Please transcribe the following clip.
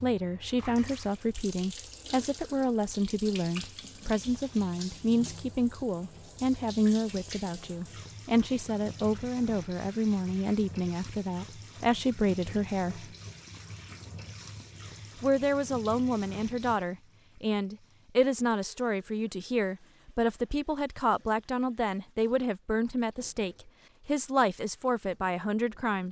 Later, she found herself repeating, as if it were a lesson to be learned, presence of mind means keeping cool and having your wits about you, and she said it over and over every morning and evening after that, as she braided her hair. Where there was a lone woman and her daughter, and it is not a story for you to hear, but if the people had caught Black Donald then, they would have burned him at the stake. His life is forfeit by 100 crimes.